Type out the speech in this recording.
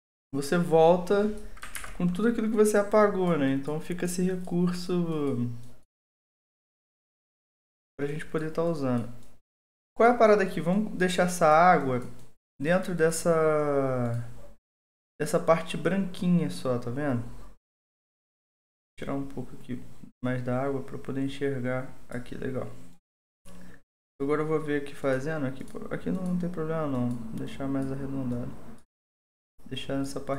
você volta com tudo aquilo que você apagou, né? Então fica esse recurso pra gente poder estar usando. Qual é a parada aqui? Vamos deixar essa água dentro dessa parte branquinha só, tá vendo? Vou tirar um pouco aqui mais da água para poder enxergar aqui, legal. Agora eu vou ver aqui fazendo, aqui não tem problema não, vou deixar mais arredondado. Deixar essa parte